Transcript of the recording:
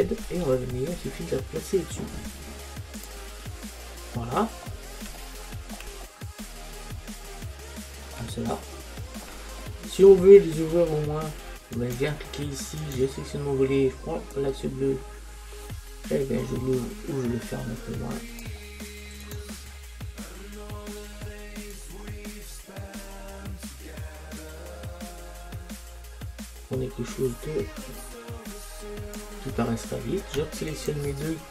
Et on va venir, il suffit de la placer dessus. Voilà. Comme cela. Si on veut les ouvrir au moins, je vais bien cliquer ici, je sélectionne mon volet, je prends l'axe bleu, et bien je l'ouvre ou je le ferme un peu loin. On est quelque chose de qui paraîtra vite. Je sélectionne mes deux